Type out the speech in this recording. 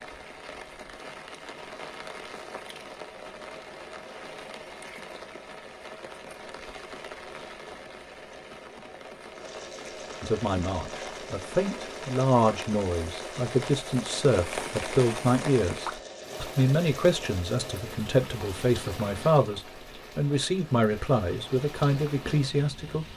Of my march, a faint, large noise, like a distant surf, had filled my ears, asked me many questions as to the contemptible faith of my fathers, and received my replies with a kind of ecclesiastical